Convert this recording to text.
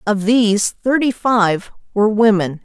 Of these, 35 were women.